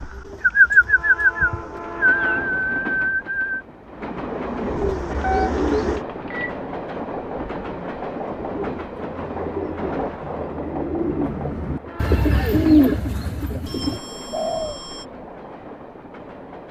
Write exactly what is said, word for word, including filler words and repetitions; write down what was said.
(no speech)